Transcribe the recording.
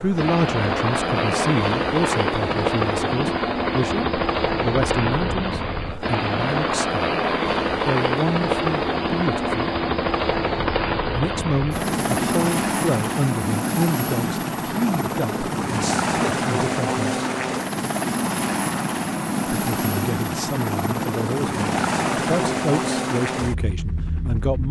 Through the larger entrance could be seen, also popular through musicals, Russia, the Western Mountains, and the lilac sky. They're wonderfully beautiful. The next moment, the whole flow under him and the dogs heaved up and split into fragments. People can get some of them for their horsemen. Dogs, boats rose to the occasion and got